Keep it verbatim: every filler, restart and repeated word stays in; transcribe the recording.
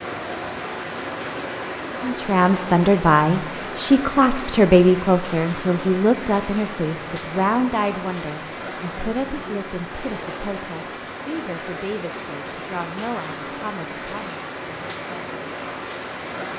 When Trams thundered by, she clasped her baby closer until he looked up in her face with round-eyed wonder and put up his lip in pitiful protest, eager for David's sake to draw Noah and Thomas upon him.